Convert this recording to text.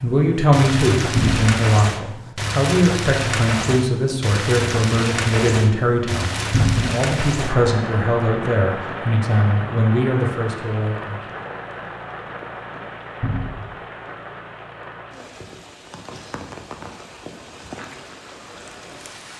Will you tell me too, Mr. Gelato, how do you expect to find clues of this sort here for a murder committed in Terrytown, when all the people present were held out there and examined when we are the first to arrive?